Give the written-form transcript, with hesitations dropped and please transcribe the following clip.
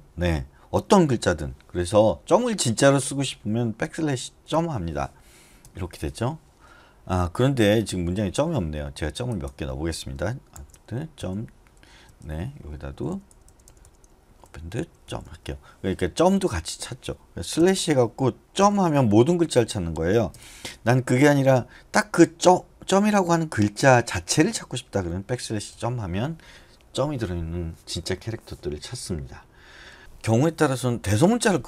네, 어떤 글자든. 그래서 점을 진짜로 쓰고 싶으면 백슬래시 점 합니다. 이렇게 됐죠. 그런데 지금 문장에 점이 없네요. 제가 점을 몇 개 넣어보겠습니다. 점, 네, 여기다도 어펜드 점 할게요. 그러니까 점도 같이 찾죠. 슬래시 해갖고 점 하면 모든 글자를 찾는 거예요. 난 그게 아니라 딱 그 점이라고 하는 글자 자체를 찾고 싶다. 그러면 백슬래시 점 하면 점이 들어있는 진짜 캐릭터들을 찾습니다. 경우에 따라서는 대소문자를